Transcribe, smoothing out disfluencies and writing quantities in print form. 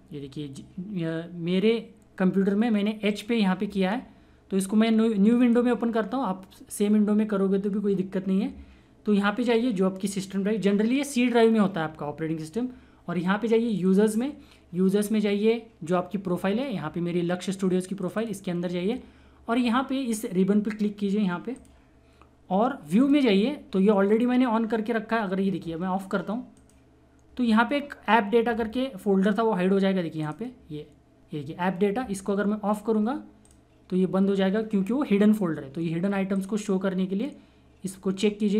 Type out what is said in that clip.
ये देखिए मेरे कंप्यूटर में मैंने H पे यहाँ पे किया है, तो इसको मैं न्यू विंडो में ओपन करता हूँ। आप सेम विंडो में करोगे तो भी कोई दिक्कत नहीं है। तो यहाँ पे जाइए जो आपकी सिस्टम ड्राइव, जनरली ये C ड्राइव में होता है आपका ऑपरेटिंग सिस्टम, और यहाँ पे जाइए यूज़र्स में जाइए जो आपकी प्रोफाइल है, यहाँ पे मेरी लक्ष्य स्टूडियोज़ की प्रोफाइल, इसके अंदर जाइए और यहाँ पे इस रिबन पे क्लिक कीजिए यहाँ पे, और व्यू में जाइए। तो ये ऑलरेडी मैंने ऑन करके रखा है। अगर ये देखिए मैं ऑफ़ करता हूँ तो यहाँ पे एक ऐप डेटा करके फोल्डर था वो हाइड हो जाएगा। देखिए यहाँ पे ये देखिए ऐप डेटा, इसको अगर मैं ऑफ़ करूँगा तो ये बंद हो जाएगा क्योंकि वो हिडन फोल्डर है। तो ये हिडन आइटम्स को शो करने के लिए इसको चेक कीजिए